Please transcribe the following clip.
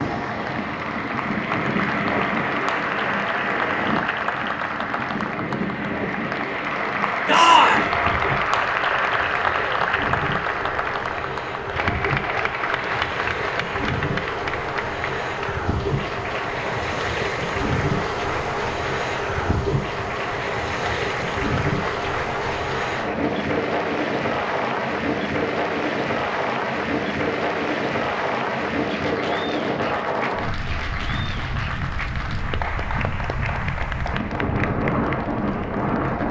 (no speech)